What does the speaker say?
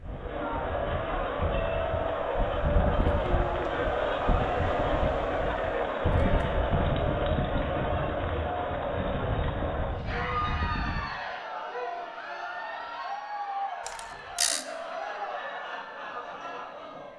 (no speech)